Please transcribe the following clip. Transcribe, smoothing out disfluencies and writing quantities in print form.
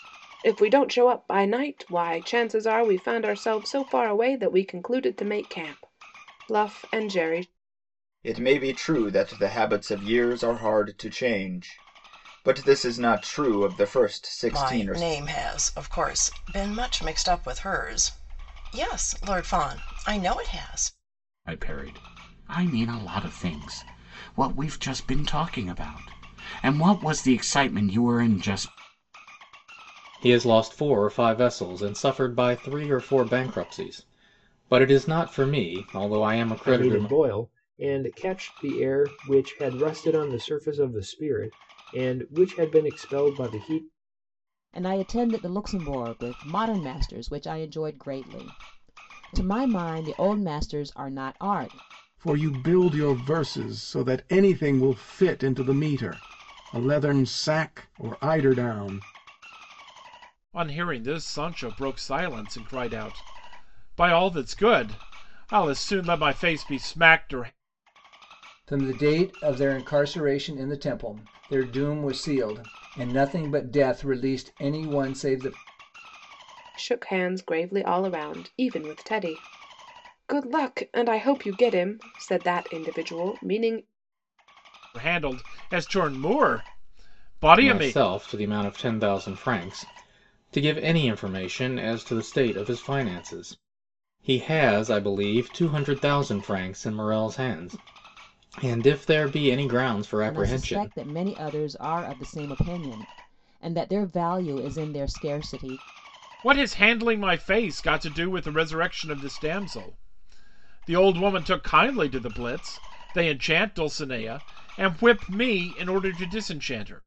If we don't show up by night, why, chances are we found ourselves so far away that we concluded to make camp. Bluff and Jerry. It may be true that the habits of years are hard to change, but this is not true of the first 16 or so. My name has, of course, been much mixed up with hers. Yes, Lord Fawn, I know it has, I parried. I mean a lot of things. What we've just been talking about. And what was the excitement you were in just... He has lost 4 or 5 vessels and suffered by 3 or 4 bankruptcies. But it is not for me, although I am a creditor... I made it boil, and catch the air which had rested on the surface of the Spirit, and which had been expelled by the heat. And I attended the Luxembourg with modern masters, which I enjoyed greatly. To my mind, the old masters are not art. For you build your verses so that anything will fit into the meter, a leathern sack or eiderdown. On hearing this, Sancho broke silence and cried out, "By all that's good, I'll as soon let my face be smacked or..." From the date of their incarceration in the temple, their doom was sealed, and nothing but death released any one save the... Shook hands gravely all around, even with Teddy. "Good luck, and I hope you get him," said that individual, meaning... handled as Jordan Moore. Body of me. Myself to the amount of 10,000 francs, to give any information as to the state of his finances. He has, I believe, 200,000 francs in Morel's hands. And if there be any grounds for apprehension... And I suspect that many others are of the same opinion, and that their value is in their scarcity. What has handling my face got to do with the resurrection of this damsel? The old woman took kindly to the blitz. They enchant Dulcinea, and whip me in order to disenchant her.